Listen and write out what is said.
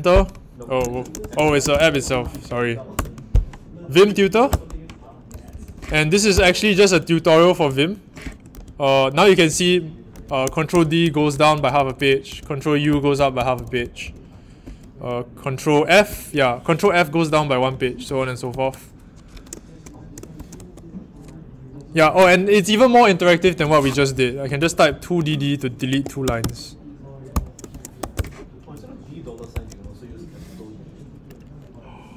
Tutor? Oh, it's an app itself. Sorry. Vim Tutor. And this is actually just a tutorial for Vim. Now you can see Control D goes down by half a page. Control U goes up by half a page. Control F, Control F goes down by 1 page, so on and so forth. Yeah, oh, and it's even more interactive than what we just did. I can just type 2DD to delete 2 lines.